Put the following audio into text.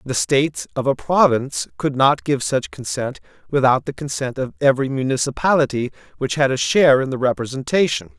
The states of a province could not give such consent without the consent of every municipality which had a share in the representation.